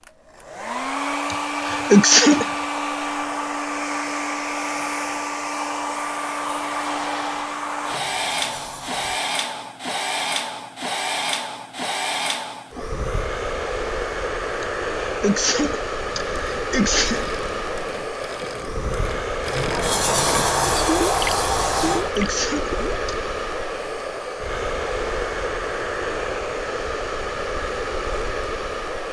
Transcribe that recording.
(no speech)